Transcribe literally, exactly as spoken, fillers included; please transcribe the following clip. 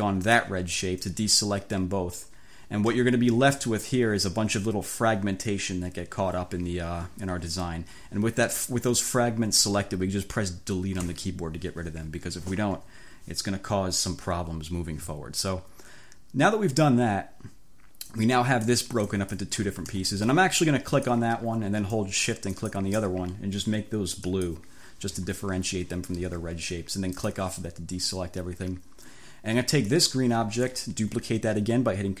on that red shape to deselect them both. And what you're going to be left with here is a bunch of little fragmentation that get caught up in the uh, in our design. And with that, with those fragments selected, we can just press delete on the keyboard to get rid of them, because if we don't, it's going to cause some problems moving forward. So now that we've done that, we now have this broken up into two different pieces. And I'm actually going to click on that one and then hold shift and click on the other one and just make those blue, just to differentiate them from the other red shapes, and then click off of that to deselect everything. And I'm going to take this green object, duplicate that again by hitting